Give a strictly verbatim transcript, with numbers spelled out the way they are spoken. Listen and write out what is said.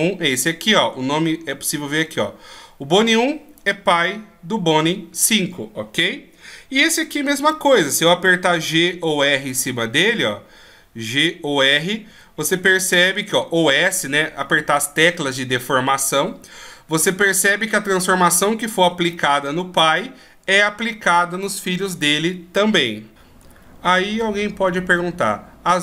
é esse aqui, ó. O nome é possível ver aqui, ó. O Boni um é pai do Boni cinco, ok? E esse aqui, mesma coisa. Se eu apertar G ou R em cima dele, ó, G ou R, você percebe que, ó, ou S, né, apertar as teclas de deformação, você percebe que a transformação que for aplicada no pai é aplicada nos filhos dele também. Aí alguém pode perguntar,